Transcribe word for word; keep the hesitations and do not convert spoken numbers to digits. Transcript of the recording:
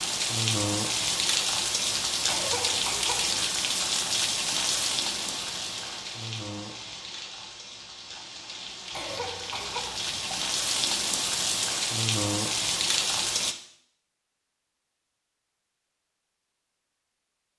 Mm-hmm.